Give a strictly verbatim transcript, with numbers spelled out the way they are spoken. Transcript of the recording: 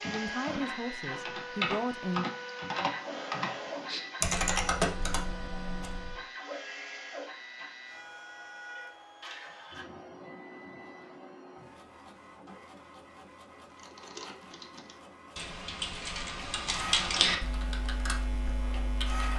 and untied his horses, he brought in